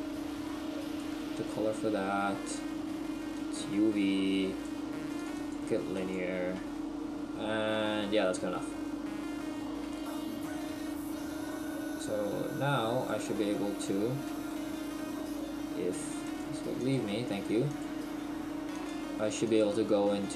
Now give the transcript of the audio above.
the color for that. It's UV, get linear, and yeah, that's good enough. So now I should be able to, if this would leave me, thank you, I should be able to go into